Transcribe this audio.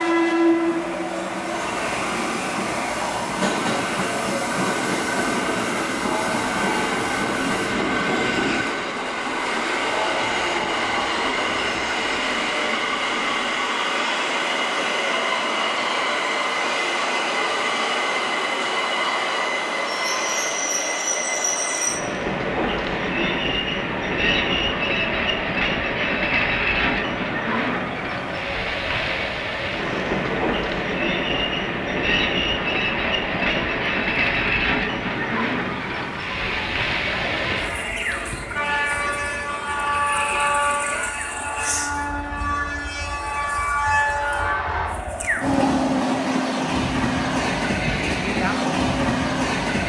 (no speech)